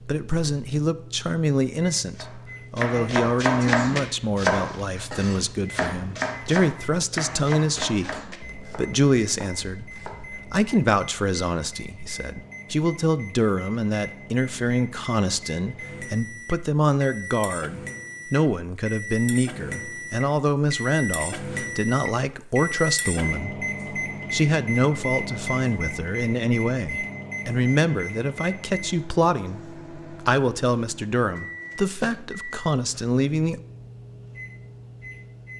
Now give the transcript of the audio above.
But at present he looked charmingly innocent, although he already knew much more about life than was good for him. Jerry thrust his tongue in his cheek, but Julius answered. "I can vouch for his honesty," he said. "She will tell Durham and that interfering Coniston and put them on their guard. No one could have been meeker, and although Miss Randolph did not like or trust the woman, she had no fault to find with her in any way. And remember that if I catch you plotting, I will tell Mr. Durham. The fact of Coniston leaving the..."